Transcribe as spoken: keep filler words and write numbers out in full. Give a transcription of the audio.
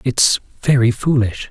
It's very foolish.